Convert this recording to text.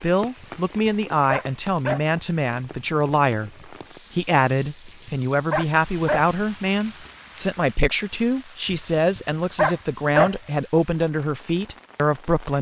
Bill, look me in the eye and tell me, man to man, that you're a liar." He added, "Can you ever be happy without her, man?" "Sent my picture to?" she says, and looks as if the ground had opened under her feet. "Of Brooklyn.